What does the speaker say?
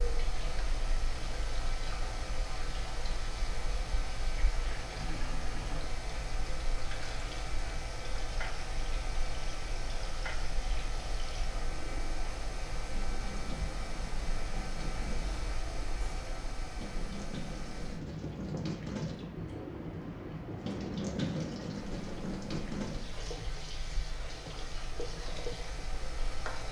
(no speech)